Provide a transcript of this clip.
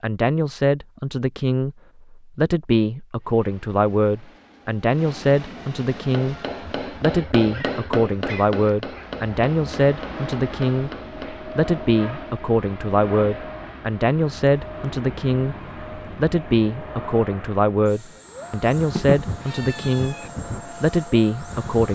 And Daniel said unto the king, Let it be according to thy word. And Daniel said unto the king, Let it be according to thy word. And Daniel said unto the king, Let it be according to thy word. And Daniel said unto the king, Let it be according to thy word. And Daniel said unto the king, Let it be according